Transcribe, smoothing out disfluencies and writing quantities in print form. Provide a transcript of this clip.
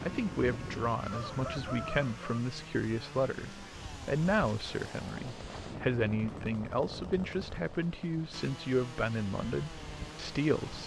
I think we have drawn as much as we can from this curious letter. And now, Sir Henry, has anything else of interest happened to you since you have been in London? Steele,